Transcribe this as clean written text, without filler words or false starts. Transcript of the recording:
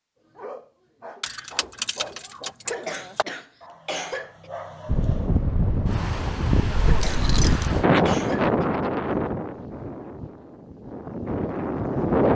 (no speech)